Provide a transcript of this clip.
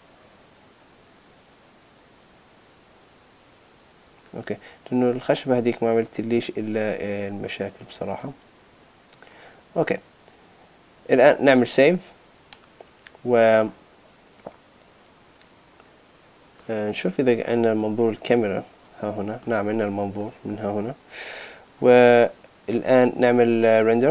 اوكي، لانه الخشبة هذيك ما عملتليش الا المشاكل بصراحة. اوكي، الان نعمل سيف و نشوف اذا عندنا منظور الكاميرا. ها هنا، نعم عندنا المنظور من ها هنا. والان نعمل ريندر.